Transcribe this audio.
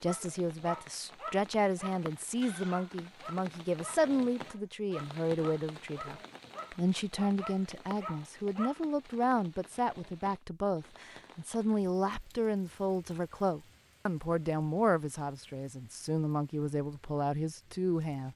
Just as he was about to stretch out his hand and seize the monkey gave a sudden leap to the tree and hurried away to the treetop. Then she turned again to Agnes, who had never looked round but sat with her back to both, and suddenly lapped her in the folds of her cloak, and poured down more of his hot sprays, and soon the monkey was able to pull out his 2 hands.